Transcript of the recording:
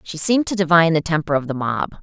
She seemed to divine the temper of the mob.